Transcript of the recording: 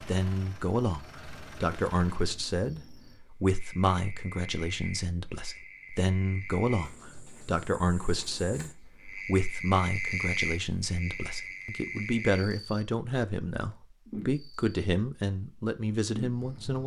Then go along, Dr. Arnquist said, with my congratulations and blessing. Then go along, Dr. Arnquist said, with my congratulations and blessing. I think it would be better if I don't have him now. Be good to him and let me visit him once in a while.